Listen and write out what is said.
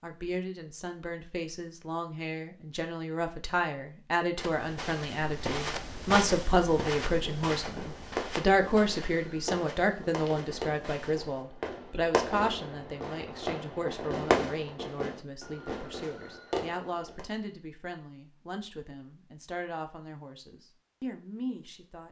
Our bearded and sunburned faces, long hair, and generally rough attire, added to our unfriendly attitude, must have puzzled the approaching horseman. The dark horse appeared to be somewhat darker than the one described by Griswold, but I was cautioned that they might exchange a horse for one on the range in order to mislead their pursuers. The outlaws pretended to be friendly, lunched with him, and started off on their horses. "Dear me," she thought,